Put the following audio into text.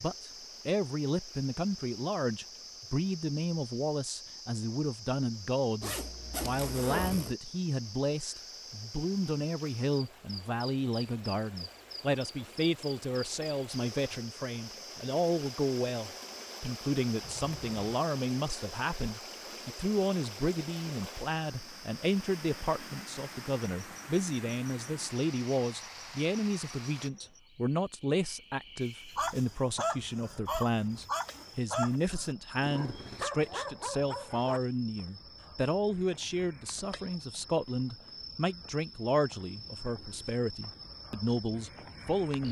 But every lip in the country at large breathed the name of Wallace as they would have done a god, while the land that he had blessed bloomed on every hill and valley like a garden. Let us be faithful to ourselves, my veteran friend, and all will go well. Concluding that something alarming must have happened, he threw on his brigandine and plaid and entered the apartments of the governor. Busy then as this lady was, the enemies of the regent were not less active in the prosecution of their plans. His munificent hand stretched itself far and near, that all who had shared the sufferings of Scotland might drink largely of her prosperity. The nobles, following